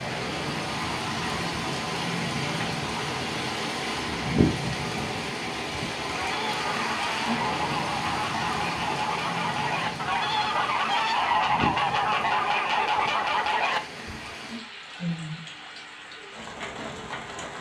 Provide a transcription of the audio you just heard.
(no speech)